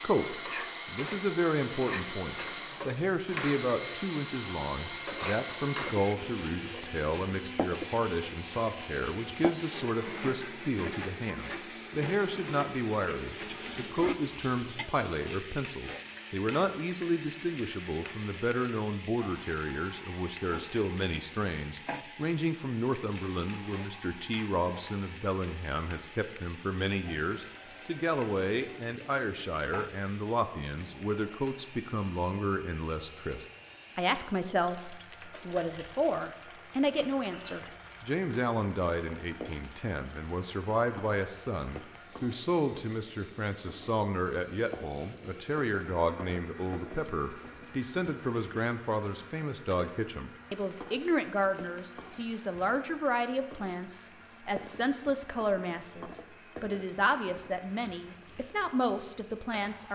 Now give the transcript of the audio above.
Coat. This is a very important point. The hair should be about 2 inches long, that from skull to root, tail, a mixture of hardish and soft hair, which gives a sort of crisp feel to the hand. The hair should not be wiry. The coat is termed pilate or pencil. They were not easily distinguishable from the better-known Border Terriers, of which there are still many strains, ranging from Northumberland, where Mr. T. Robson of Bellingham has kept them for many years, to Galloway and Ayrshire and the Lothians, where their coats become longer and less crisp. I ask myself, what is it for? And I get no answer. James Allen died in 1810 and was survived by a son, who sold to Mr. Francis Somner at Yetholm a terrier dog named Old Pepper, descended from his grandfather's famous dog Hitchum. It enables ignorant gardeners to use a larger variety of plants as senseless color masses, but it is obvious that many, if not most, of the plants are